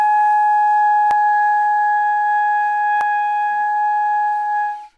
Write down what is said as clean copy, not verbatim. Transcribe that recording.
(no speech)